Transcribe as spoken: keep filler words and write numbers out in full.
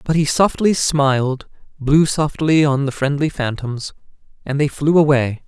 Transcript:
But he softly smiled, blew softly on the friendly phantoms, and they flew away.